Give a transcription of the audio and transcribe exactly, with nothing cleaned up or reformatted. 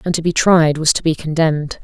and to be tried was to be condemned.